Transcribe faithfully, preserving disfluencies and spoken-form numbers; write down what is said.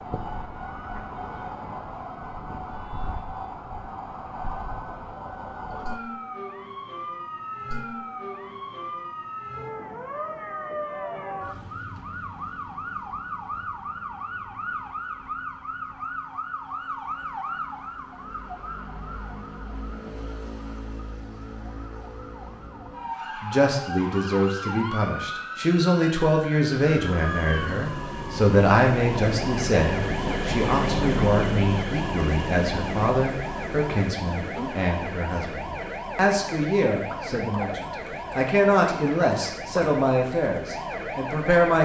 Justly deserves to be punished. She was only twelve years of age when I married her, so that I may justly say she ought to regard me equally as her father, her kinsman, and her husband. Ask a year, said the merchant. I cannot in less settle my affairs, and prepare my